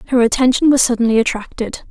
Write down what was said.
her attention was suddenly attracted.